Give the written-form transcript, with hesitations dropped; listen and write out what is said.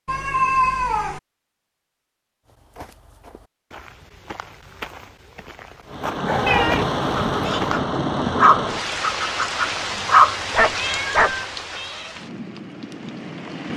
(no speech)